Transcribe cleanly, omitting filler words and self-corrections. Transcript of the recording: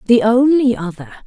The only other